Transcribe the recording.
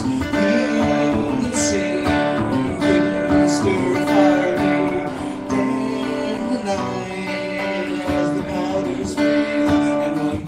(no speech)